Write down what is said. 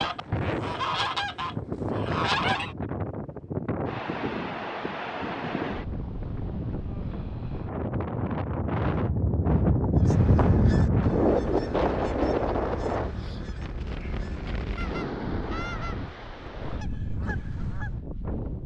(no speech)